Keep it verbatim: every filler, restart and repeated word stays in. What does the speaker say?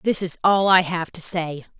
This is all I have to say.